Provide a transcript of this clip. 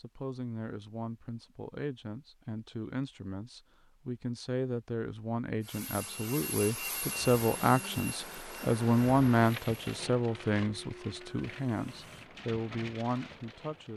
Supposing there is one principal agent and two instruments, we can say that there is one agent absolutely, but several actions, as when one man touches several things with his two hands. There will be one who touches